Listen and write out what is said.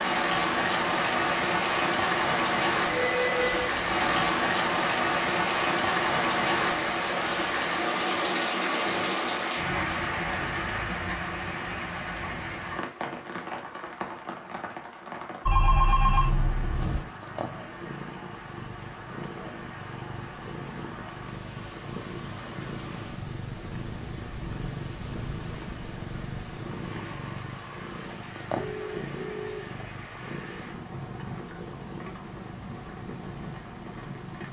(no speech)